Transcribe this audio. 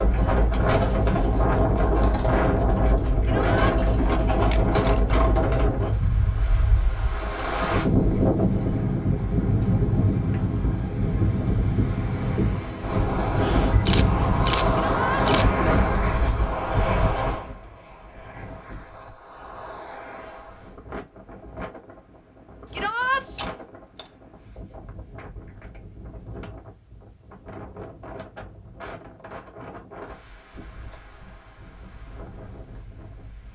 (no speech)